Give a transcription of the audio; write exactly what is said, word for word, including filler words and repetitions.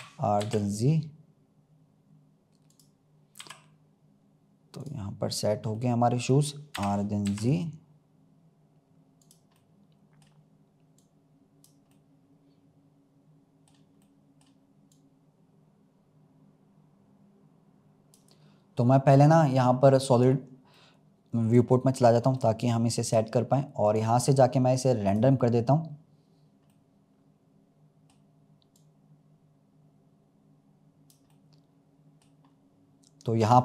Are दस जी, तो यहाँ पर सेट हो गए हमारे शूज़ आर दस जी। तो मैं पहले ना यहाँ पर सॉलिड व्यू पोर्ट में चला जाता हूँ ताकि हम इसे सेट कर पाएँ, और यहाँ से जाके मैं इसे रैंडम कर देता हूँ। तो यहाँ